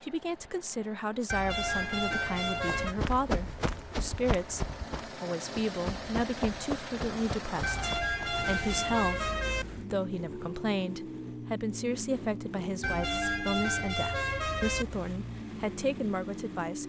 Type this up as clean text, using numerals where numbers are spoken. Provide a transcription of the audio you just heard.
She began to consider how desirable something of the kind would be to her father, whose spirits, always feeble, now became too frequently depressed, and whose health, though he never complained, had been seriously affected by his wife's illness and death. Mr. Thornton had taken Margaret's advice